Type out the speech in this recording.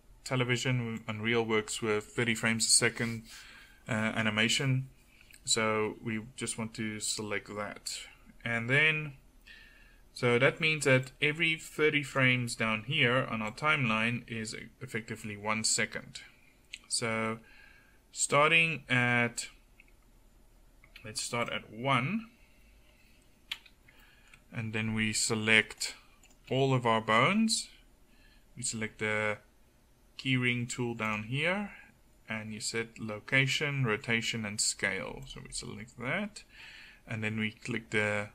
television. Unreal works with 30 frames a second animation, so we just want to select that. And then, so that means that every 30 frames down here on our timeline is effectively 1 second. So starting at, let's start at 1, and then we select all of our bones. We select the keyring tool down here, and you set location, rotation, and scale. So we select that, and then we click the